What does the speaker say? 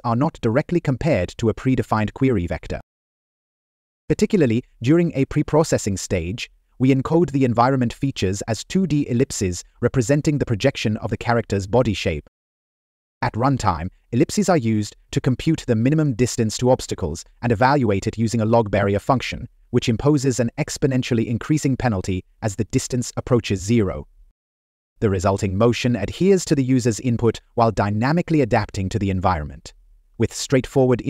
are not directly compared to a predefined query vector. Particularly, during a preprocessing stage, we encode the environment features as 2D ellipses representing the projection of the character's body shape. At runtime, ellipses are used to compute the minimum distance to obstacles and evaluate it using a log barrier function, which imposes an exponentially increasing penalty as the distance approaches 0. The resulting motion adheres to the user's input while dynamically adapting to the environment. With straightforward